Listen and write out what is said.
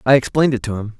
I explained it to him.